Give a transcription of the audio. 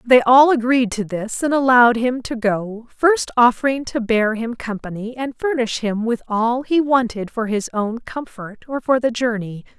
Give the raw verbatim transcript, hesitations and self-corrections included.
They all agreed to this and allowed him to go, first offering to bear him company and furnish him with all he wanted for his own comfort or for the journey.